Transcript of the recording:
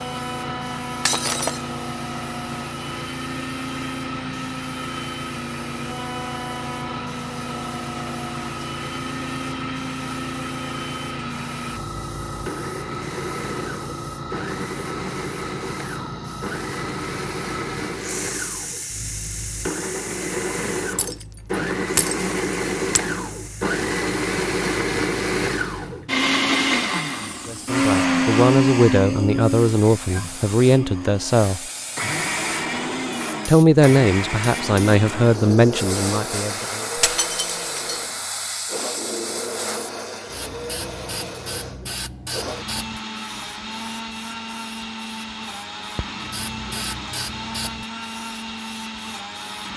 One as a widow and the other as an orphan, have re-entered their cell. Tell me their names, perhaps I may have heard them mentioned and might be able to...